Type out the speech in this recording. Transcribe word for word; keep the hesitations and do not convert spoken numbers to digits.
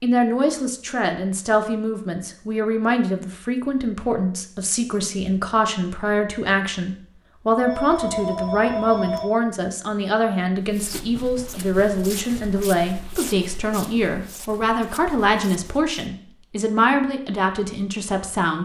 In their noiseless tread and stealthy movements, we are reminded of the frequent importance of secrecy and caution prior to action, while their promptitude at the right moment warns us, on the other hand, against the evils of irresolution and delay. The external ear, or rather cartilaginous portion, is admirably adapted to intercept sound